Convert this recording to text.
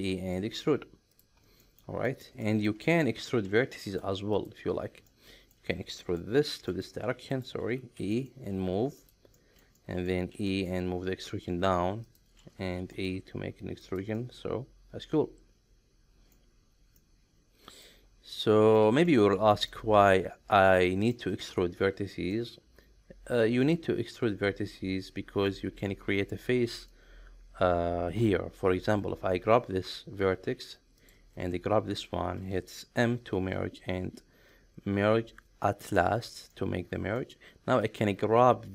and extrude. Alright, and you can extrude vertices as well if you like. You can extrude this to this direction, sorry, E and move, and then E and move the extrusion down, and E to make an extrusion. So that's cool. So maybe you will ask why I need to extrude vertices. You need to extrude vertices because you can create a face here. For example, if I grab this vertex and I grab this one, hits M to merge and merge at last to make the merge. Now I can grab